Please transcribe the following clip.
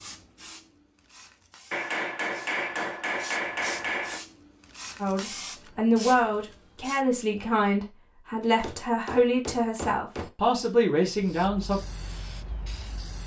And the world, carelessly kind, had left her wholly to herself. Possibly racing down some